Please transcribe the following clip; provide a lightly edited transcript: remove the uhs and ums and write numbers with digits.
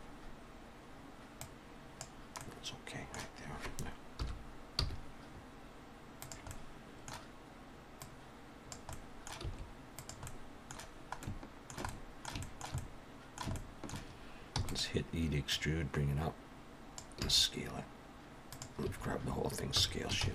That's okay right there. Yeah. Let's hit E to extrude, bring it up, and scale it. We've grabbed the whole thing, scale shift.